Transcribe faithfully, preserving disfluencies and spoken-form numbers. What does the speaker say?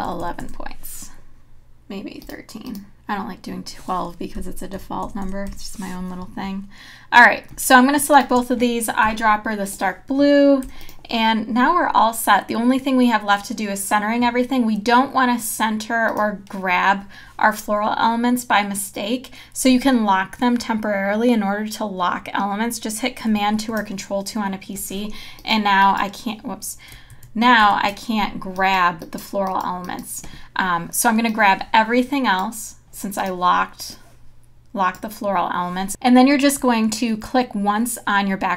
eleven points, maybe thirteen. I don't like doing twelve because it's a default number. It's just my own little thing. All right, so I'm gonna select both of these, eyedropper, the stark blue, and now we're all set. The only thing we have left to do is centering everything. We don't wanna center or grab our floral elements by mistake, so you can lock them temporarily. In order to lock elements, just hit Command two or Control two on a P C, and now I can't, whoops, now I can't grab the floral elements. Um, so I'm gonna grab everything else, since I locked, locked the floral elements. And then you're just going to click once on your background